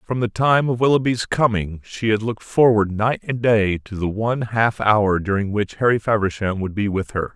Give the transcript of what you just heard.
From the time of Willoughby's coming, she had looked forward night and day to the 1 half hour during which Harry Feversham would be with her.